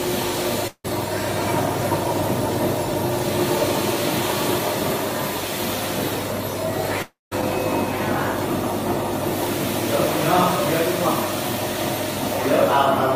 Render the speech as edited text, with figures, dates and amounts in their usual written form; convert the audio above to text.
(no speech)